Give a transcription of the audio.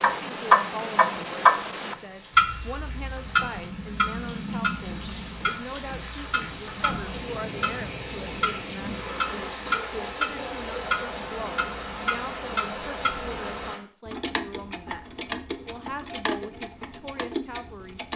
People are following the word, he said. One of Hanno's spies in Manon's household is no doubt seeking to discover who are the Arabs who have paid his master a visit, who have hitherto not struck a blow, now fall in perfect order upon the flank of the Roman knights, while Hasdrubal with his victorious cavalry